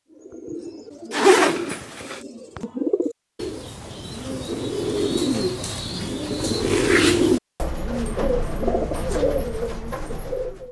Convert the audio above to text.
(no speech)